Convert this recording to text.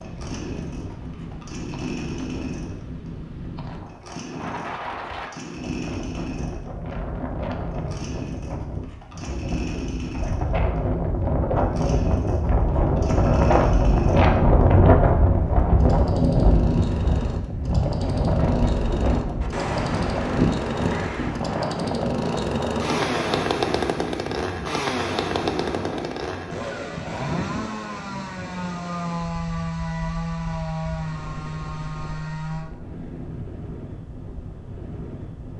(no speech)